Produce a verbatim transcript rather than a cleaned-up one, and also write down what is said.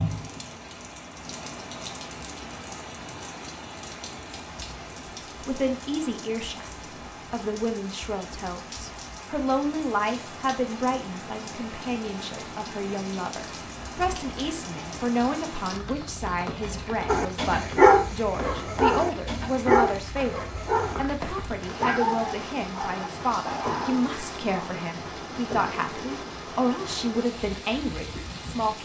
Within easy earshot of the women's shrill tones, her lonely life had been brightened by the companionship of her young lover. Preston Eastman, for knowing upon which side his bread was buttered. George, the older, was the mother's favorite, and the property had been willed to him by his father. "You must care for him," he thought happily, "or else she would have been angry." Small